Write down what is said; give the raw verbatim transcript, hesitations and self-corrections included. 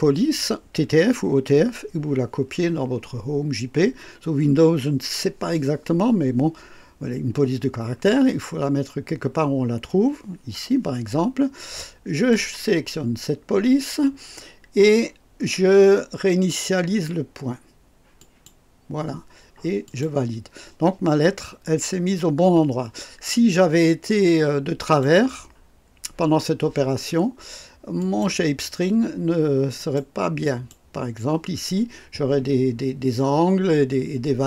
Police, T T F ou O T F, et vous la copiez dans votre home J P. Sur Windows, je ne sais pas exactement, mais bon, voilà, une police de caractère, il faut la mettre quelque part où on la trouve, ici par exemple. Je sélectionne cette police et je réinitialise le point. Voilà, et je valide. Donc ma lettre, elle s'est mise au bon endroit. Si j'avais été de travers pendant cette opération, mon shape string ne serait pas bien. Par exemple, ici, j'aurais des, des, des angles et des, et des valeurs.